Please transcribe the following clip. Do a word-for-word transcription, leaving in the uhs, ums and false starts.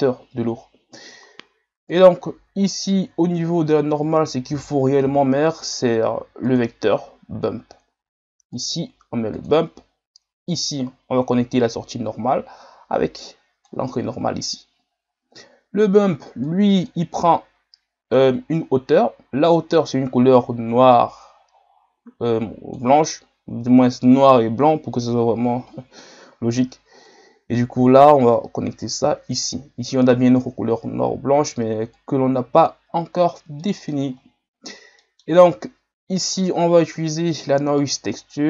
hauteur de l'eau. Et donc ici au niveau de la normale, c'est qu'il faut réellement mettre c'est le vecteur bump. Ici on met le bump, ici on va connecter la sortie normale avec l'entrée normale ici. Le bump, lui, il prend euh, une hauteur. La hauteur, c'est une couleur noire, euh, blanche, du moins noir et blanc pour que ce soit vraiment logique. Et du coup, là, on va connecter ça ici. Ici, on a bien notre couleur noire ou blanche, mais que l'on n'a pas encore défini. Et donc, ici, on va utiliser la noise texture.